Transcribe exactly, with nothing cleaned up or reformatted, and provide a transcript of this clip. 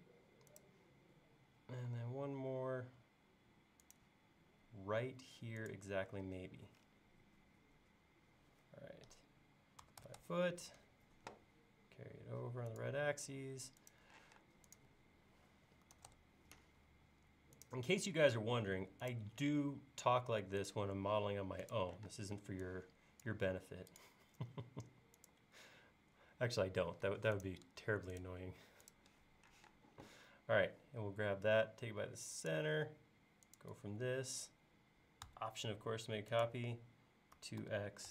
And then one more right here exactly, maybe. All right, five foot, carry it over on the red axes. In case you guys are wondering, I do talk like this when I'm modeling on my own. This isn't for your, your benefit. Actually, I don't. That, that would be terribly annoying. All right, and we'll grab that, take it by the center, go from this. Option, of course, to make a copy, two X,